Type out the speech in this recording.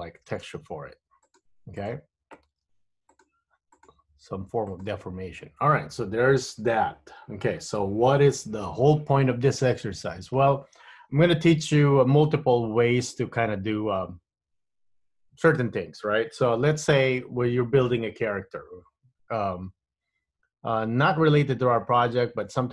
like texture for it, okay? Some form of deformation. All right, so there's that. Okay, so what is the whole point of this exercise? Well, I'm going to teach you multiple ways to kind of do certain things, right? So let's say where you're building a character, not related to our project, but something